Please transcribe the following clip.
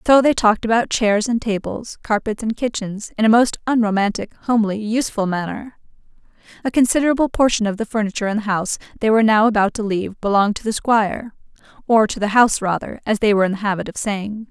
though they talked about chairs and tables, carpets and kitchens in a most unromantic, homely, useful manner. A considerable portion of the furniture in the house they were now about to leave belonged to the squire, or to the house rather, as they were in the habit of saying.